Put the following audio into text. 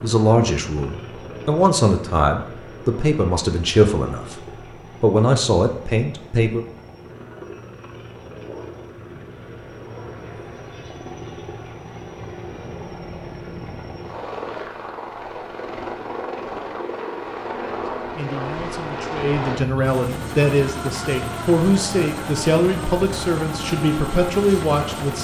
is a largish room, and once on a time, the paper must have been cheerful enough. But when I saw it, paint, paper... In the units of the trade, the generality, that is, the state, for whose sake the salaried public servants should be perpetually watched with